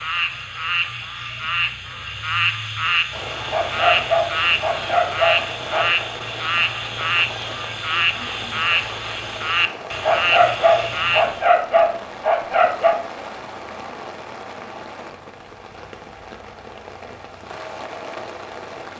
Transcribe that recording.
(no speech)